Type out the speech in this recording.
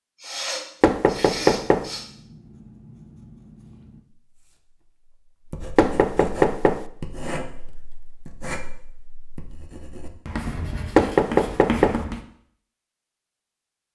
(no speech)